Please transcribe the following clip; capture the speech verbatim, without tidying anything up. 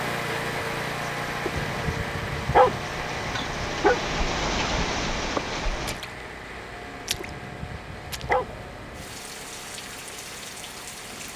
(no speech)